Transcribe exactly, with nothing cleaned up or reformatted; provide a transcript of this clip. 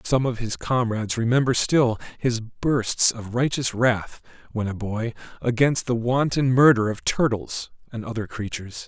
Some of his comrades remember still his bursts of righteous wrath, when a boy, against the wanton murder of turtles and other creatures.